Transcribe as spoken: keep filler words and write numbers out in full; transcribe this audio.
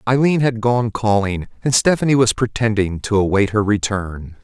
Eileen had gone calling, and Stephanie was pretending to await her return.